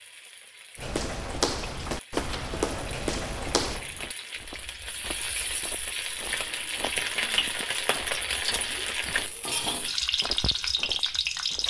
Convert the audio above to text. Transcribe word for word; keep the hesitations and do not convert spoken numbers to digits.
(no speech)